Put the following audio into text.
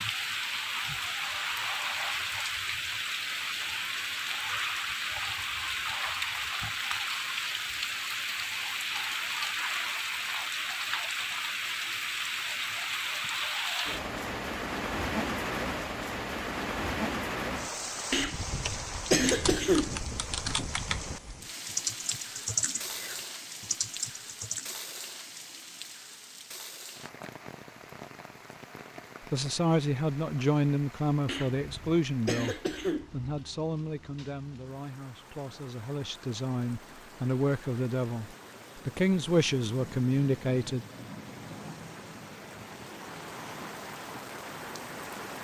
The Society had not joined in the clamour for the Exclusion Bill and had solemnly condemned the Rye House plot as a hellish design and a work of the devil. The King's wishes were communicated